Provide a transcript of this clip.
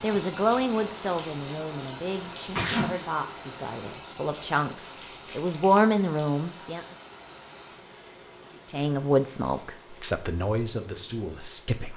There was a glowing wood stove in the room and a big chintz-covered box beside it, full of chunks. It was warm in the room, the tang of wood smoke. Except the noise of the stool skipping